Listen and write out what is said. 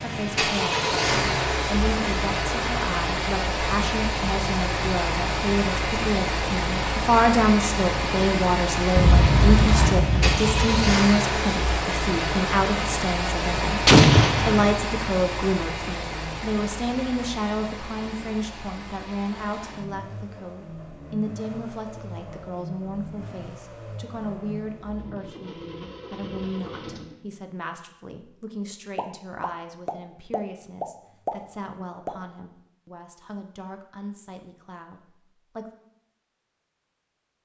Surface paled, and in the depths of her eyes dwelt a passionate, mesmeric glow that cleared as quickly as it came. Far down the slope the bay waters lay like an inky strip, and the distant, nameless plaint of the sea came out of the stillness of the night. The lights of the cove glimmered faintly. They were standing in the shadow of the pine-fringed point that ran out to the left of the cove. In the dim, reflected light, the girl's mournful face took on a weird, unearthly beauty. "Better not," he said masterfully, looking straight into her eyes with an imperiousness that sat well upon him. West hung a dark, unsightly cloud, like